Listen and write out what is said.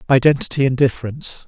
Identity and difference.